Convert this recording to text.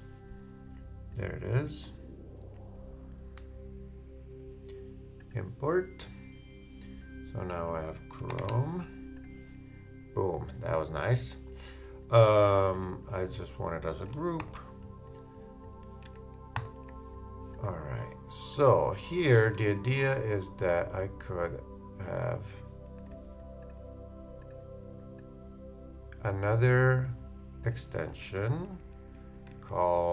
There it is. Import. So now I have Chrome. Boom, that was nice. I just want it as a group. All right, so here the idea is that I could have another extension called